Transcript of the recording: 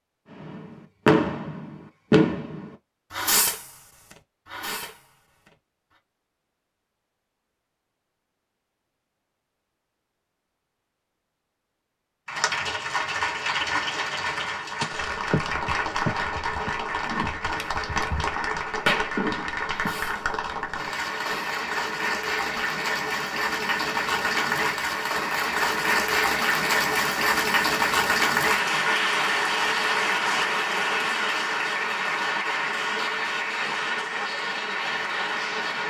(no speech)